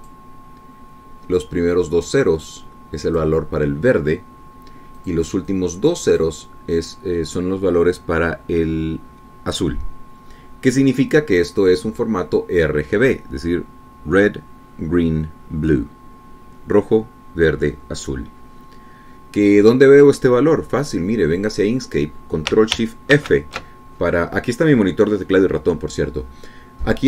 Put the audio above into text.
Los primeros 2 ceros es el valor para el verde y los últimos 2 ceros son los valores para el azul. ¿Qué significa? Que esto es un formato RGB, es decir, Red, Green, Blue. Rojo, verde, azul. ¿Dónde veo este valor? Fácil, mire, véngase a Inkscape, Control Shift F. Aquí está mi monitor de teclado y ratón, por cierto. Aquí